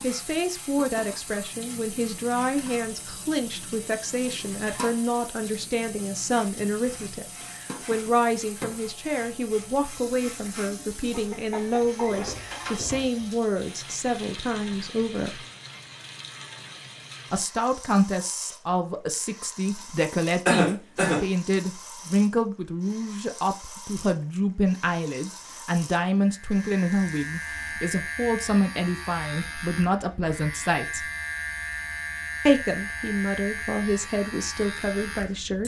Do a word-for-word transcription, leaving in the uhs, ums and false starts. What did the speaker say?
His face wore that expression when his dry hands clenched with vexation at her not understanding a sum in arithmetic. When rising from his chair, he would walk away from her, repeating in a low voice the same words several times over. A stout countess of sixty, décolletée, painted, wrinkled with rouge up to her drooping eyelids, and diamonds twinkling in her wig, is a wholesome and edifying, but not a pleasant sight. "Take them," he muttered, while his head was still covered by the shirt.